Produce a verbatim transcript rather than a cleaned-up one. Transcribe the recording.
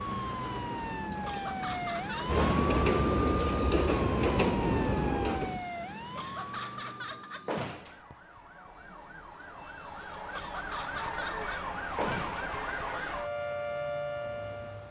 (no speech)